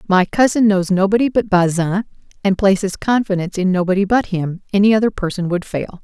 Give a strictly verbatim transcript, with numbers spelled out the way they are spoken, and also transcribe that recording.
My cousin knows nobody but Bazin and places confidence in nobody but him. Any other person would fail.